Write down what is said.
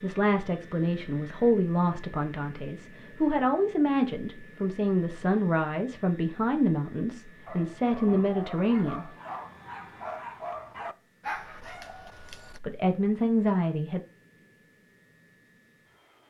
This last explanation was wholly lost upon Dantès, who had always imagined, from seeing the sun rise from behind the mountains and set in the Mediterranean. But Edmund's anxiety had